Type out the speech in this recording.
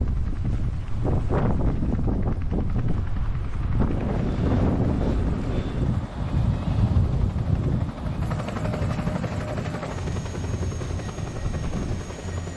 (no speech)